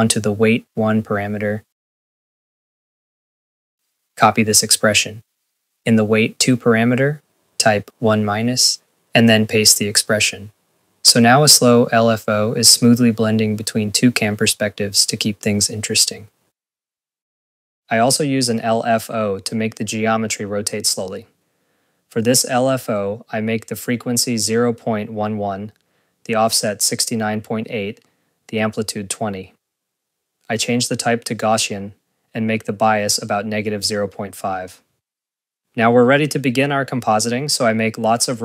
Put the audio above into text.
onto the weight1 parameter. Copy this expression. In the weight2 parameter, type 1 minus, and then paste the expression. So now a slow LFO is smoothly blending between two cam perspectives to keep things interesting. I also use an LFO to make the geometry rotate slowly. For this LFO, I make the frequency 0.11, the offset 69.8, the amplitude 20. I change the type to Gaussian and make the bias about -0.5. Now we're ready to begin our compositing, so I make lots of